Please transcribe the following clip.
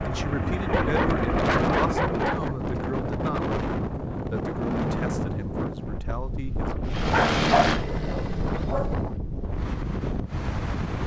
and she repeated to Edward in an impossible tone that the girl did not love him, that the girl detested him for his brutality, his